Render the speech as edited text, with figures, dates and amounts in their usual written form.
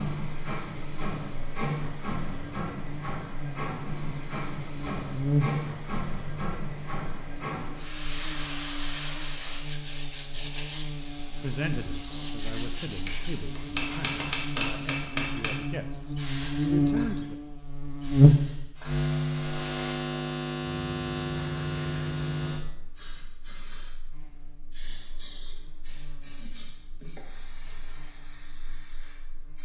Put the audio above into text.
Presented it as I was sitting at table with the guests. We returned to them.